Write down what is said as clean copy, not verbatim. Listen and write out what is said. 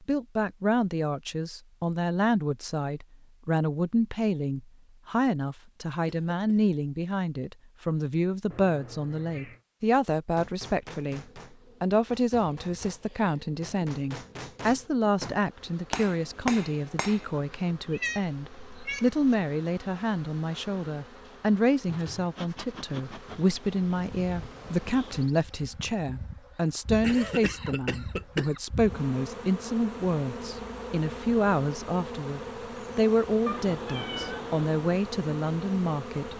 Built back round the archers, on their landward side, ran a wooden paling, high enough to hide a man kneeling behind it from the view of the birds on the lake. The other bowed respectfully, and offered his arm to assist the Count in descending. As the last act in the curious comedy of the decoy came to its end, little Mary laid her hand on my shoulder, and raising herself on tiptoe, whispered in my ear. The captain left his chair and sternly faced the man who had spoken those insolent words. In a few hours afterward they were all dead ducks on their way to the London market.